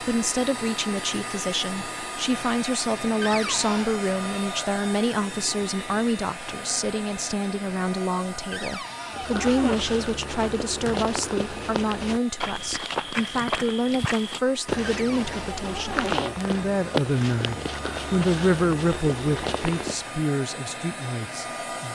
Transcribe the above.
But instead of reaching the chief physician, she finds herself in a large somber room in which there are many officers and army doctors sitting and standing around a long table. The dream wishes which try to disturb our sleep are not known to us. In fact, we learn of them first through the dream interpretation. And that other night, when the river rippled with faint spears of streetlights,